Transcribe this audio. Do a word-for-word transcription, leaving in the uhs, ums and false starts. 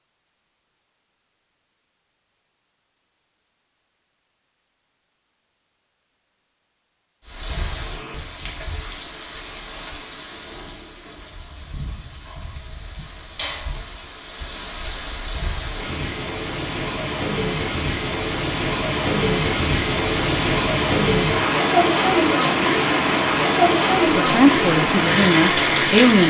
Transported to the hangar, alien